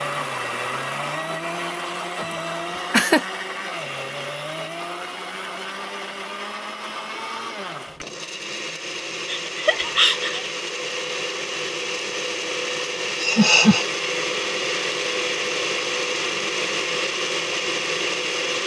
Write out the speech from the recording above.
(no speech)